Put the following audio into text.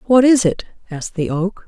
"What is it?" asked the oak.